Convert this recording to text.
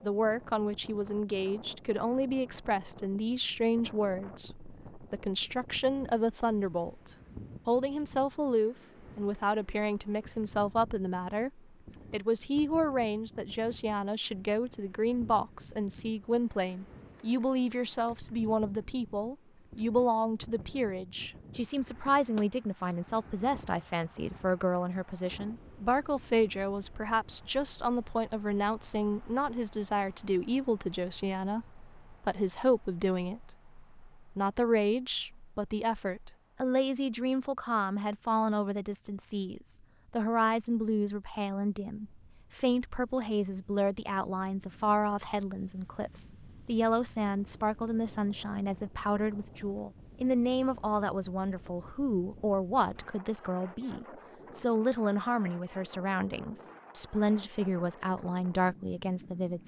The work on which he was engaged could only be expressed in these strange words: "The construction of a thunderbolt." Holding himself aloof, and without appearing to mix himself up in the matter, it was he who arranged that Josiana should go to the Green Box and see Gwynplaine. "You believe yourself to be one of the people. You belong to the peerage." She seemed surprisingly dignified and self-possessed, I fancied, for a girl in her position. Barkilphedro was perhaps just on the point of renouncing, not his desire to do evil to Josiana, but his hope of doing it. Not the rage, but the effort. A lazy, dreamful calm had fallen over the distant seas. The horizon blues were pale and dim. Faint purple hazes blurred the outlines of far-off headlands and cliffs. The yellow sand sparkled in the sunshine as if powdered with jewel. In the name of all that was wonderful, who or what could this girl be, so little in harmony with her surroundings? Her splendid figure was outlined darkly against the vivid